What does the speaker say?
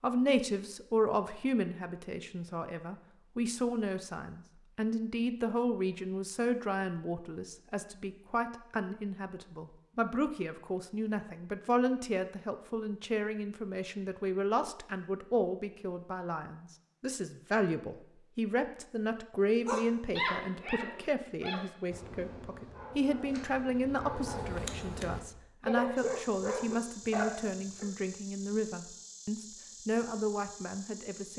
Of natives or of human habitations, however, we saw no signs, and indeed the whole region was so dry and waterless as to be quite uninhabitable. Mabruki, of course, knew nothing, but volunteered the helpful and cheering information that we were lost and would all be killed by lions. "This is valuable." He wrapped the nut gravely in paper and put it carefully in his waistcoat pocket. He had been travelling in the opposite direction to us, and I felt sure that he must have been returning from drinking in the river. No other white man had ever seen